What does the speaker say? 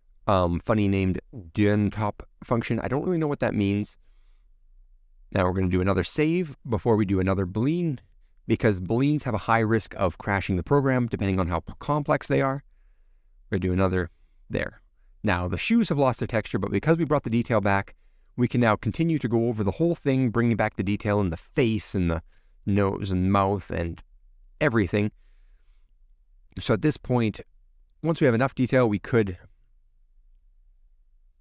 funny named dentop function. I don't really know what that means. Now we're going to do another save before we do another Boolean, because Booleans have a high risk of crashing the program depending on how complex they are. We're going to do another there. Now the shoes have lost their texture, but because we brought the detail back, we can now continue to go over the whole thing, bringing back the detail in the face and the nose and mouth and everything. So at this point, once we have enough detail, we could